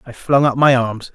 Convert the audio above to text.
I flung up my arms